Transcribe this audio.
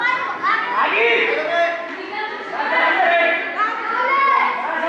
(no speech)